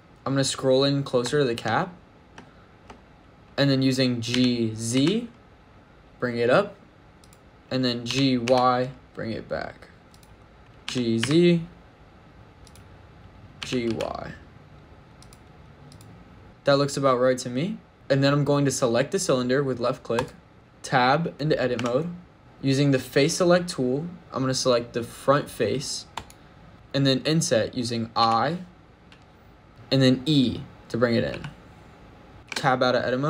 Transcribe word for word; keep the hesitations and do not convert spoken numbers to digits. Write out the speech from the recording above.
I'm going to scroll in closer to the cap. And then using G Z, bring it up. And then G Y, bring it back. G Z, G Y. That looks about right to me. And then I'm going to select the cylinder with left click, tab into edit mode. Using the face select tool, I'm going to select the front face, and then inset using I, and then E to bring it in. Tab out of edit mode.